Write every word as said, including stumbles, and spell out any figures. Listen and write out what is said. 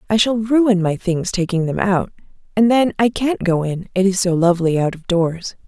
I shall ruin my things taking them out, and then I can't go in, it is so lovely out of doors.